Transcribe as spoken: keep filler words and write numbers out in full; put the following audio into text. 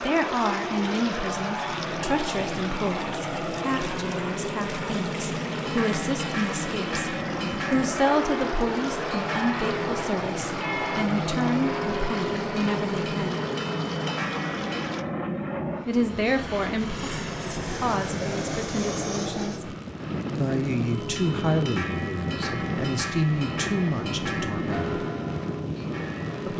There are, in many prisons, treacherous employees, half jailers, half thieves, who assist in escapes, who sell to the police an unfaithful service, and who turn repentant whenever they can. It is therefore impossible to see the cause of these pretended solutions. I value you too highly, Louisa, and esteem you too much to torment.